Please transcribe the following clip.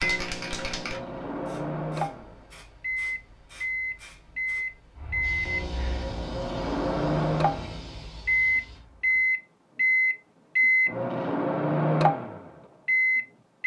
(no speech)